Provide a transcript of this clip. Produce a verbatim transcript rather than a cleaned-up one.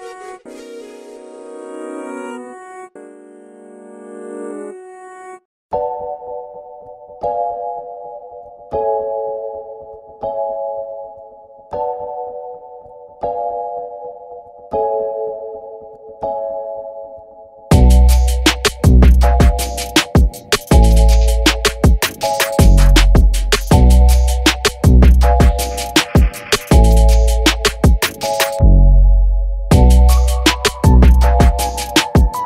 (no speech)